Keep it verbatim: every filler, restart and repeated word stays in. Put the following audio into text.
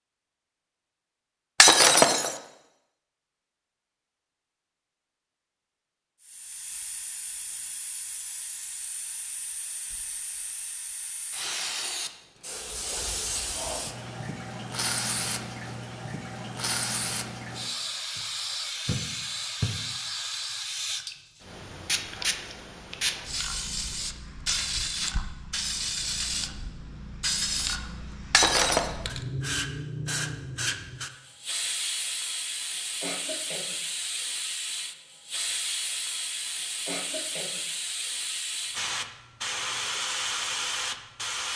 (no speech)